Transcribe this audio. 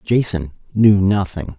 Jason knew nothing.